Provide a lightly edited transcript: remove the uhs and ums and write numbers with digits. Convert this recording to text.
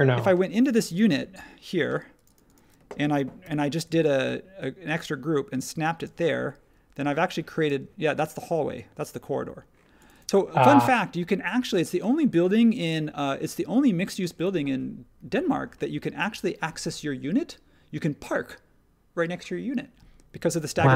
No. If I went into this unit here and I just did an extra group and snapped it there, then I've actually created, yeah, that's the hallway. That's the corridor. So fun fact, you can actually, it's the only building in, it's the only mixed-use building in Denmark that you can actually access your unit. You can park right next to your unit because of the staggered